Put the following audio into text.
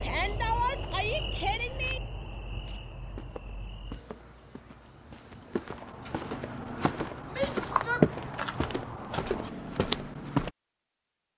$10? Are you kidding me?